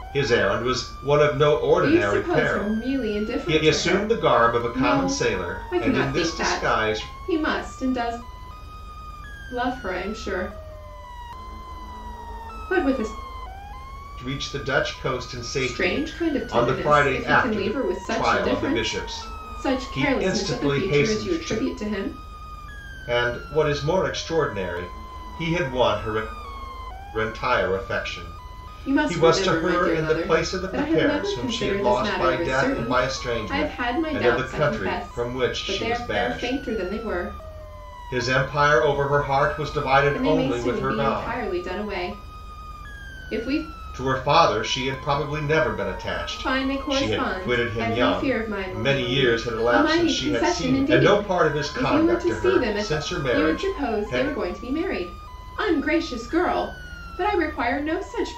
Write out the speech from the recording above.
His errand was one of no ordinary peril. Really indifferent he assumed the garb of a common sailor, and in this disguise... He must and does love her, I am sure. But with his... reach the Dutch coast in safety. Strange kind of on the Friday after the trial of the bishops. Such carelessness of the future as you attribute to him. And what is more extraordinary, he had won her entire affection. He was to her in the place of the parents whom she had lost by death and by estrangement, and of the country from which she was banished. Fainter than they were. His empire over her heart was divided only with her God. Entirely done away. To her father she had probably never been attached. She had quitted him young. Many years had elapsed since she had seen him, and no part of his conduct to her since her marriage. You would suppose they were going to be married. Ungracious girl! But I require no such